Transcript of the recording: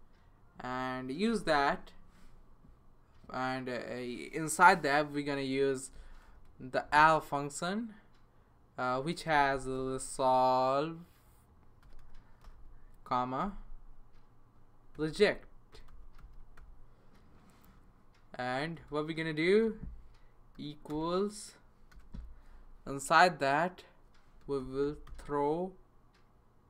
and use that. And inside that we're gonna use the L function, which has solve, comma, reject. And what we're gonna do, equals, inside that we will throw